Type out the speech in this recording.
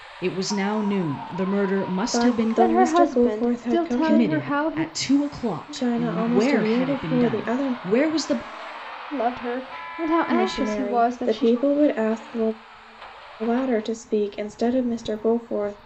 It was now noon. The murder must have been committed at 2 o'clock. Where had it been done? Where was the... Loved her, and how anxious he was that the people would ask the latter to speak instead of Mr. Goforth.